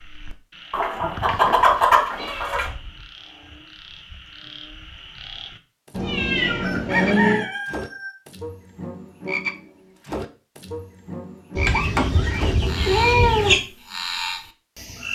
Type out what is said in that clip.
(no speech)